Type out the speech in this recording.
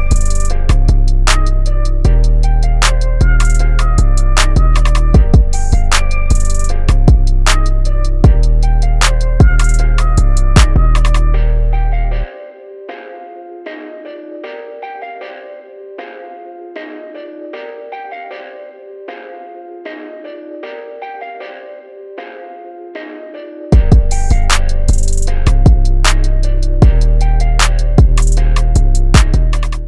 (no speech)